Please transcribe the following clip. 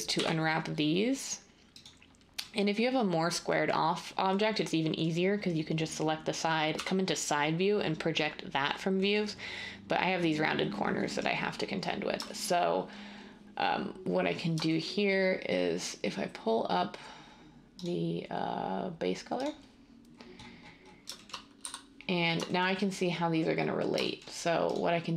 to unwrap these. And if you have a more squared off object, it's even easier because you can just select the side, come into side view and project that from views. But I have these rounded corners that I have to contend with. So what I can do here is if I pull up the base color, and now I can see how these are going to relate. So what I can